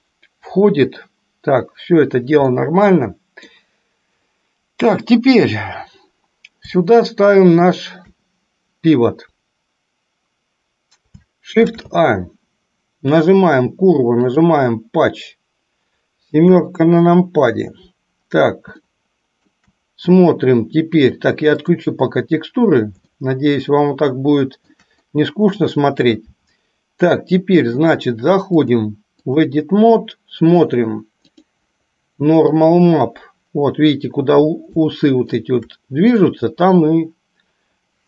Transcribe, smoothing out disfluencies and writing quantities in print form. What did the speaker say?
входит. Так, все это дело нормально. Так, теперь сюда ставим наш пивот. Shift-A. Нажимаем курву, нажимаем патч. 7 на нампаде. Так, смотрим теперь. Так, я отключу пока текстуры. Надеюсь, вам так будет не скучно смотреть. Так, теперь, значит, заходим в Edit Mode. Смотрим. Normal Map. Вот, видите, куда усы вот эти вот движутся. Там и